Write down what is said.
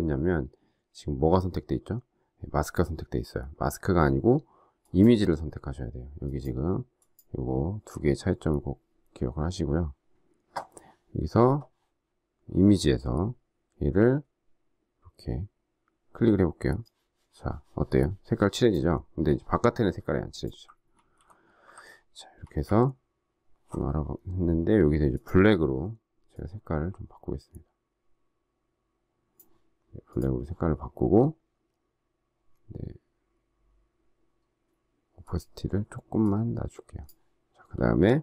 있냐면 지금 뭐가 선택돼 있죠? 마스크가 선택돼 있어요. 마스크가 아니고 이미지를 선택하셔야 돼요. 여기 지금 요거 두 개의 차이점을 꼭 기억을 하시고요. 여기서 이미지에서 얘를 이렇게 클릭을 해볼게요. 자, 어때요? 색깔 칠해지죠? 근데 이제 바깥에는 색깔이 안 칠해지죠. 자, 이렇게 해서 좀 알아봤는데 여기서 이제 블랙으로 제가 색깔을 좀 바꾸겠습니다. 블랙으로 색깔을 바꾸고, 네, 오퍼시티를 조금만 놔줄게요. 자, 그 다음에